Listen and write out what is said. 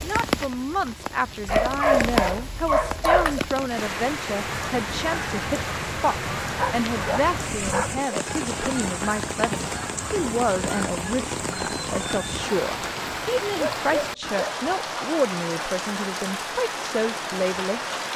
Not for months after did I know how a stone thrown at a venture had chanced to hit the spot, and had vastly impaired his opinion of my cleverness. He was an aristocrat, I felt sure. Even in Christchurch, no ordinary person could have been quite so flavorless.